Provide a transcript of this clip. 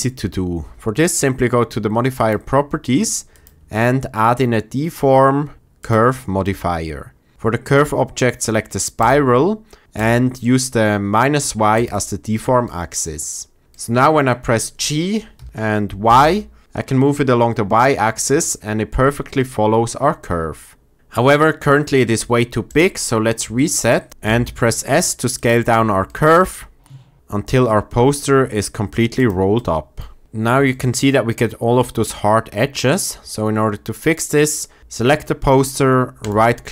easy to do. For this, simply go to the modifier properties and add in a deform curve modifier. For the curve object, select the spiral and use the -y as the deform axis. So now when I press G and Y, I can move it along the Y axis and it perfectly follows our curve. However, currently it is way too big, so let's reset and press S to scale down our curve until our poster is completely rolled up. Now you can see that we get all of those hard edges. So in order to fix this, select the poster, right click